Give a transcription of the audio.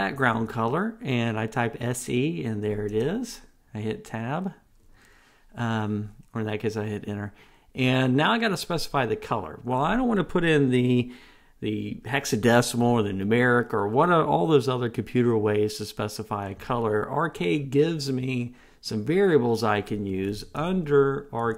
background color, and I type SE, and there it is. I hit tab, or in that case I hit enter. And now I got to specify the color. Well, I don't want to put in the hexadecimal or the numeric or all those other computer ways to specify a color. Arcade gives me some variables I can use under